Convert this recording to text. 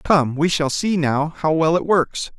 Come, we shall see now how well it works.